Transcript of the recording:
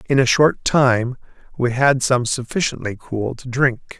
In a short time, we had some sufficiently cool to drink.